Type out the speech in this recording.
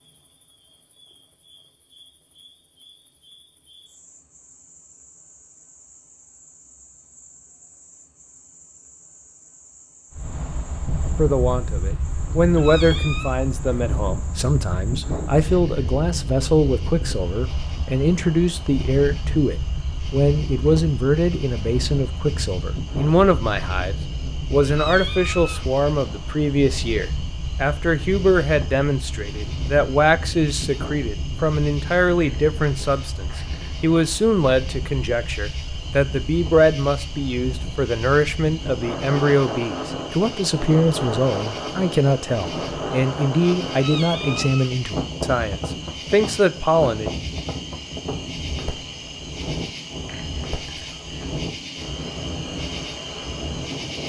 For the want of it, when the weather confines them at home. Sometimes I filled a glass vessel with quicksilver and introduced the air to it when it was inverted in a basin of quicksilver. In one of my hives was an artificial swarm of the previous year, after Huber had demonstrated that wax is secreted from an entirely different substance. He was soon led to conjecture that the bee bread must be used for the nourishment of the embryo bees. To what this appearance was owing, I cannot tell, and indeed I did not examine into it. Science thinks that pollen